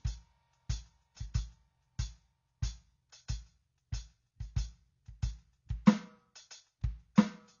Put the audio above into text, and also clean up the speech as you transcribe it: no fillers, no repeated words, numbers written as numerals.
(no speech)